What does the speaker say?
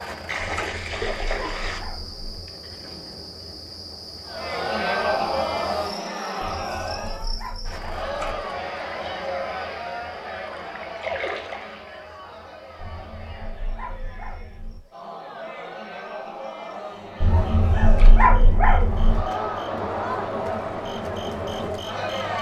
(no speech)